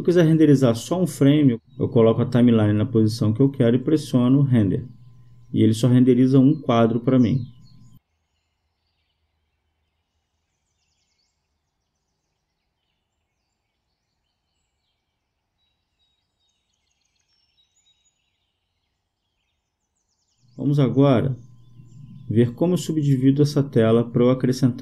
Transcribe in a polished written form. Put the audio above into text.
eu quiser renderizar só um frame, eu coloco a timeline na posição que eu quero e pressiono Render. E ele só renderiza um quadro para mim. Vamos agora ver como eu subdivido essa tela para eu acrescentar